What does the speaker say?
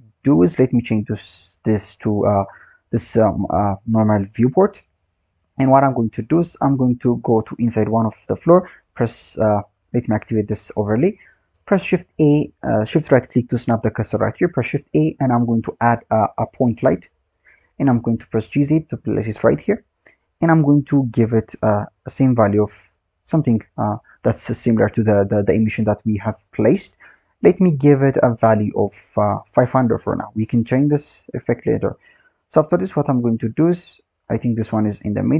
do is let me change this to normal viewport. And what I'm going to do is I'm going to go to inside one of the floor, press let me activate this overlay, press Shift A, Shift right click to snap the cursor right here, press Shift A, and I'm going to add a point light, and I'm going to press GZ to place it right here, and I'm going to give it the same value of something that's similar to the emission that we have placed. Let me give it a value of 500 for now. We can change this effect later. So after this, what I'm going to do is, I think this one is in the middle.